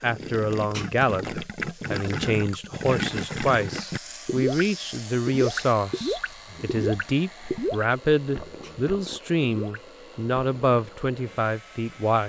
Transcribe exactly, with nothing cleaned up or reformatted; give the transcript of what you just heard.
After a long gallop, having changed horses twice, we reach the Rio Sauce. It is a deep, rapid, little stream not above twenty-five feet wide.